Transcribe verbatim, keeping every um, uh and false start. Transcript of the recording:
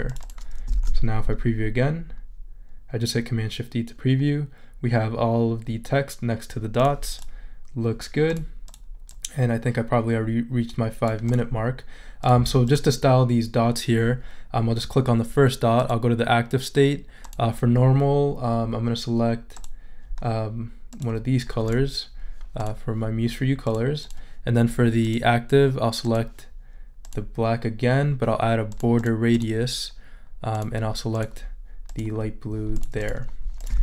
So now if I preview again, I just hit Command Shift D to preview. We have all of the text next to the dots. Looks good. And I think I probably already reached my five minute mark. Um, so just to style these dots here, um, I'll just click on the first dot. I'll go to the active state. Uh, for normal, um, I'm going to select um, one of these colors uh, for my Muse for You colors. And then for the active, I'll select the black again, but I'll add a border radius um, and I'll select the light blue there.